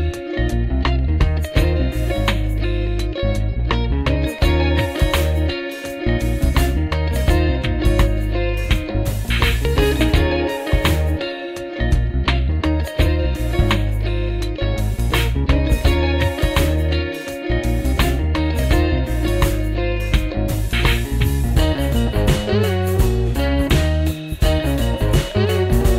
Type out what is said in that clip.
(no speech)